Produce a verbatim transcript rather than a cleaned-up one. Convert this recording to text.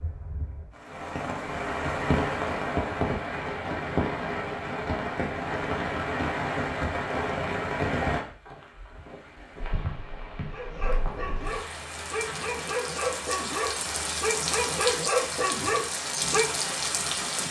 (no speech)